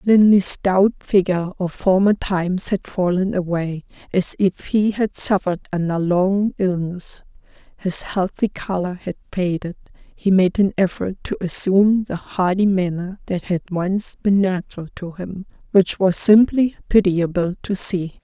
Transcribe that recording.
Linley's stout figure of former times had fallen away, as if he had suffered a long illness. His healthy color had faded. He made an effort to assume the hearty manner that had once been natural to him, which was simply pitiable to see.